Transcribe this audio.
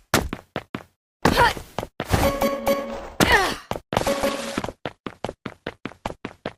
(no speech)